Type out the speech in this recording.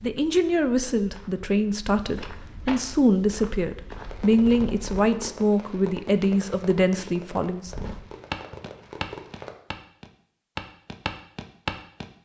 The engineer whistled, the train started, and soon disappeared, mingling its white smoke with the eddies of the densely falling snow.